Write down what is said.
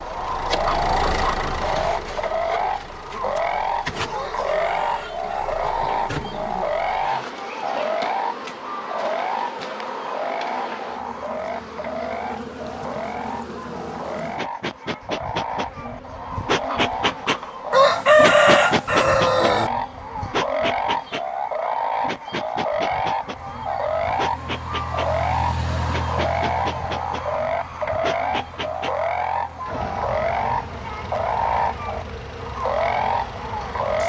(no speech)